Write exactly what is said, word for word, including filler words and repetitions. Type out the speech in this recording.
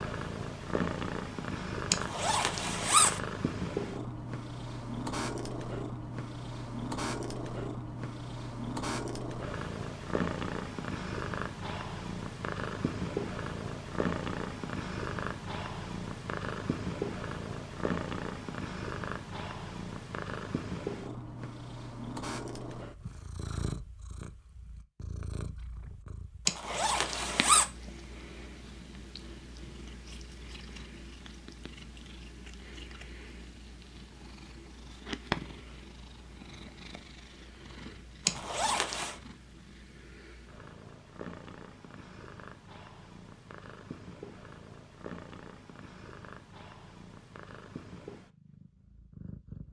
(no speech)